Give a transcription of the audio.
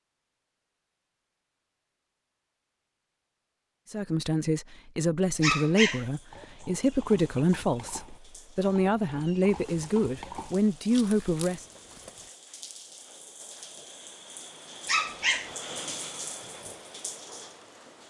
circumstances is a blessing to the labourer is hypocritical and false. That on the other hand, labour is good when due hope of rest.